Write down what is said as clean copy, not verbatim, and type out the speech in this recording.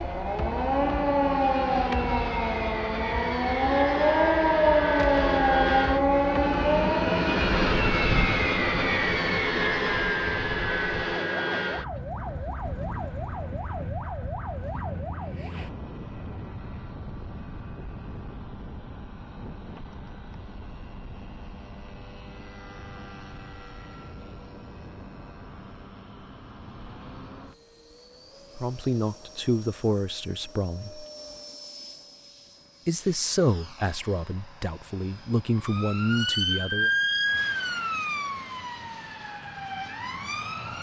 Promptly knocked two of the foresters sprawling. "Is this so?" asked Robin, doubtfully, looking from one to the other.